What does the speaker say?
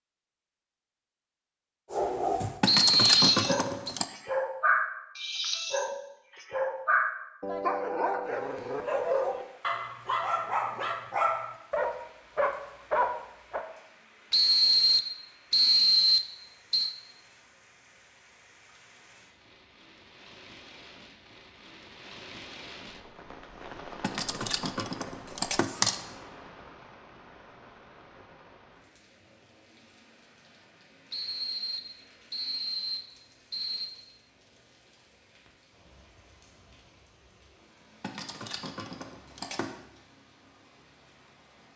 (no speech)